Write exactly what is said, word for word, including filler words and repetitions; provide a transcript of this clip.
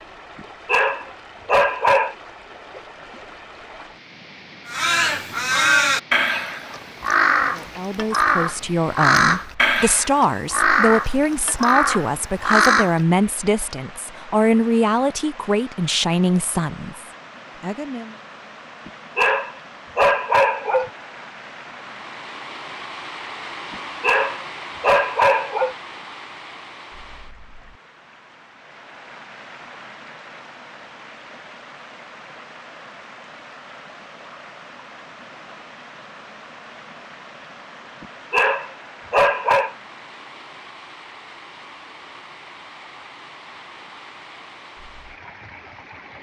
Elbows close to your own. The stars, though appearing small to us because of their immense distance, are in reality great and shining suns. Agamemnon.